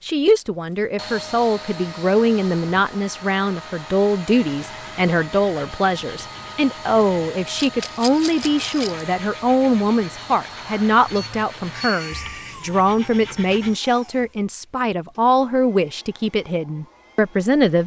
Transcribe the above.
She used to wonder if her soul could be growing in the monotonous round of her dull duties and her duller pleasures. And oh, if she could only be sure that her own woman's heart had not looked out from hers, drawn from its maiden shelter in spite of all her wish to keep it hidden. Representative